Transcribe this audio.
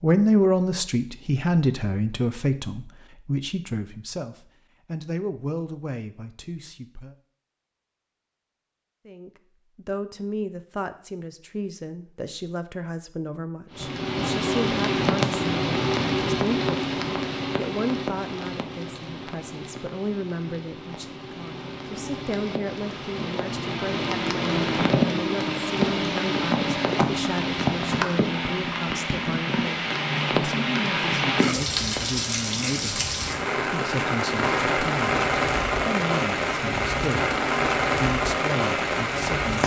When they were on the street he handed her into a phaeton, which he drove himself, and they were whirled away by two superb... Though to me the thought seemed as treason that she loved her husband overmuch, she seemed half-conscious of it, was thankful to him, yet one thought not of this in her presence, but only remembered it when she had gone. So sit down here at my feet and rest your bright head on my lap, and may not the steely young eyes break the shadows which were in the blue house the barn hid. Continuing this conversation with his new neighbour, he set himself to ponder. For a moment he was still, then exclaimed with sudden